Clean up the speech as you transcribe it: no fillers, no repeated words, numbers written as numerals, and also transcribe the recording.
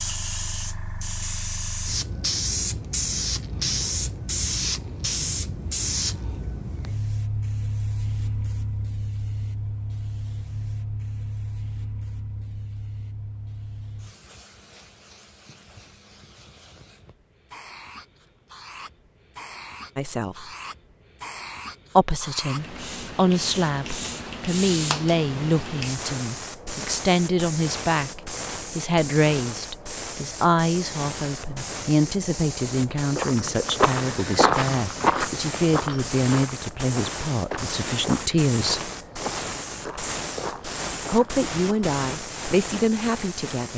Myself. Opposite him, on a slab, Camille lay looking at him, extended on his back, his head raised, his eyes half open. He anticipated encountering such terrible despair that he feared he would be unable to play his part with sufficient tears. Hope that you and I may see them happy together.